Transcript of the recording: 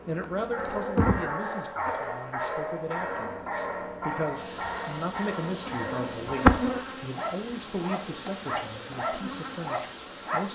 And it rather puzzled me and Mrs. Griffin when we spoke of it afterwards, because, not to make a mystery about the lady, we had always believed a secretary to be a piece of furniture, most